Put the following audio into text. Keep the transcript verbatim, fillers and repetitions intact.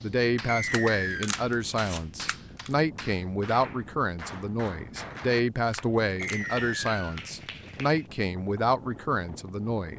The day passed away in utter silence. Night came without recurrence of the noise. Day passed away in utter silence. Night came without recurrence of the noise.